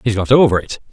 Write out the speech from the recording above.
He's got over it.